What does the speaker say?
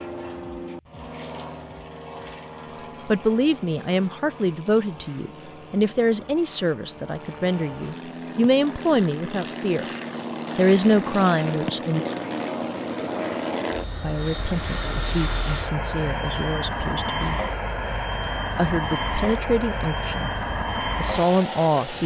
But believe me, I am heartily devoted to you, and if there is any service that I could render you, you may employ me without fear. There is no crime which by a repentance as deep and sincere as yours appears to be, uttered with penetrating unction, a solemn awe